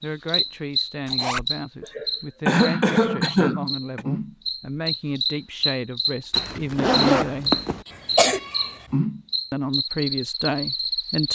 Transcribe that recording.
There are great trees standing all about it, with their branches stretched long and level, and making a deep shade of rest even at midday than on the previous day.